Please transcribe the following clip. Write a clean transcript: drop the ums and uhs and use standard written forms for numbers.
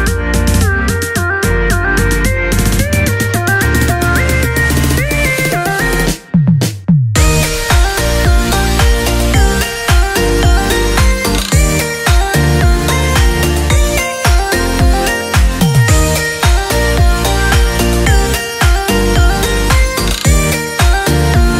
(no speech)